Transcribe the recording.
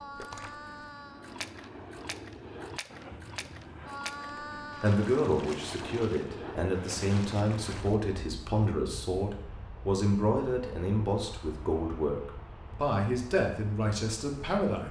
And the girdle which secured it, and at the same time supported his ponderous sword, was embroidered and embossed with gold work. By his death in Wrychester Paradise.